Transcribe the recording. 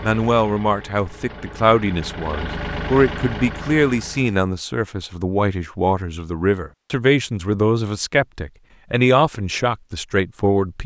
Manuel remarked how thick the cloudiness was, for it could be clearly seen on the surface of the whitish waters of the river. Observations were those of a skeptic, and he often shocked the straightforward people.